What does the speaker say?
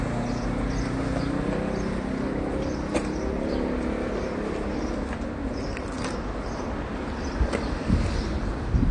(no speech)